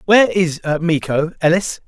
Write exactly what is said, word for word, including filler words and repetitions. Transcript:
Where is uh, Miko, Ellis?